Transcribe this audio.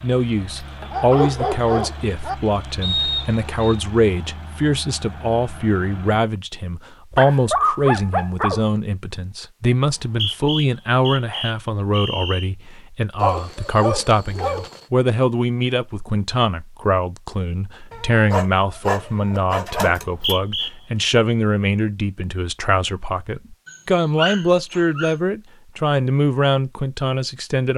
No use. Always the coward's if blocked him, and the coward's rage, fiercest of all fury, ravaged him, almost crazing him with his own impotence. They must have been fully an hour and a half on the road already, and the car was stopping now. "Where the hell do we meet up with Quintana?" growled Clune, tearing a mouthful from a knob tobacco plug and shoving the remainder deep into his trouser pocket. "Come line, blustered Leverett, trying to move round Quintana's extended